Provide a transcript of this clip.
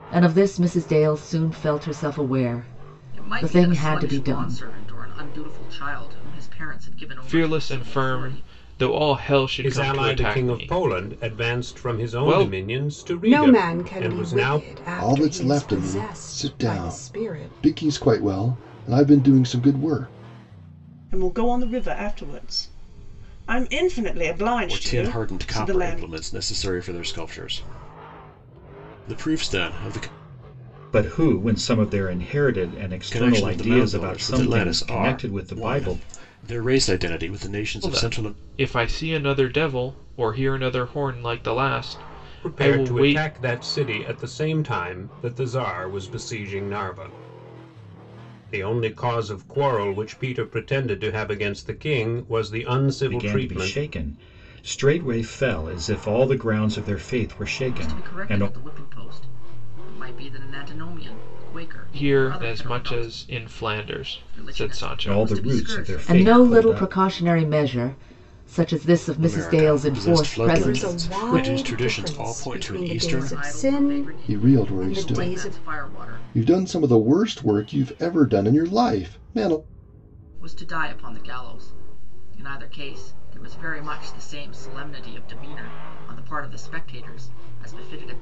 and of this Mrs. Dale soon felt herself aware. The thing had to be done. Or an undutiful child whom his parents had given over. Fearless and firm, though all hell should come to attack me. His ally, the King of Poland, advanced from his own dominions to Riga, no man can and was now all that's left of me. Sit down. Vicky's quite well, and I've been doing some good work. And we'll go on the river afterwards. I'm infinitely obliged to you. Or tin-hardened copper implements necessary for their sculptures. The proofs, then, of the... But who, when some of their inherited and external ideas about something is connected with the Bible, their race identity with the nations of Central... If I see another devil, or hear another horn like the last, prepared to attack that city at the same time that the Tsar was besieging Narva. The only cause of quarrel which Peter pretended to have against the king was the uncivil treatment. To be shaken, straightway fell as if all the grounds of their faith were shaken. To be corrected at the whipping post. It might be that an antinomian, Quaker, here as much as in Flanders, said Sancho. All the roots of their faith. And no little precautionary measure, such as this of Mrs. Dale's enforced presence, which his traditions all point to an Eastern sin. He reeled where he stood. You've done some of the worst work you've ever done in your life. Man was to die upon the gallows. In either case, there was very much the same solemnity of demeanor on the part of the spectators as befitted a